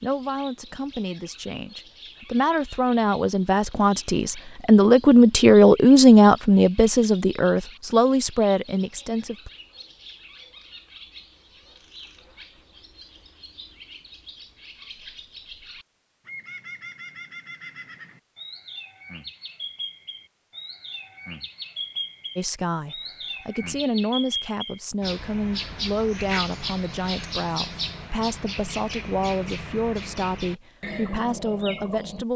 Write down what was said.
No violence accompanied this change. The matter thrown out was in vast quantities, and the liquid material oozing out from the abysses of the earth slowly spread in extensive sky. I could see an enormous cap of snow coming low down upon the giant's brow, past the basaltic wall of the fjord of Stapi. We passed over a vegetable